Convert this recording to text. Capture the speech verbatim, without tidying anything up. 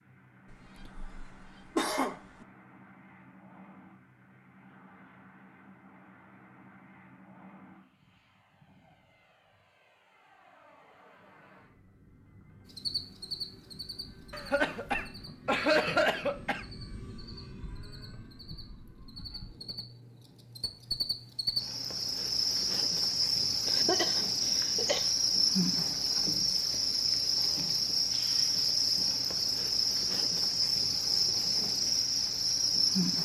Hmm.